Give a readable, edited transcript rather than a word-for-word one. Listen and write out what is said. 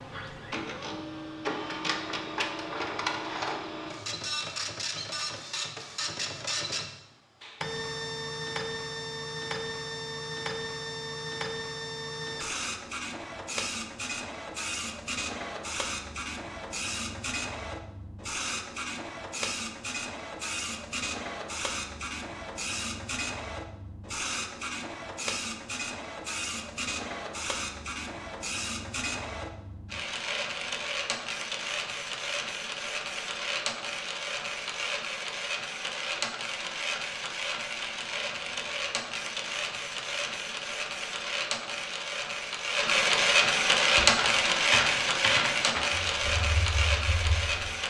(no speech)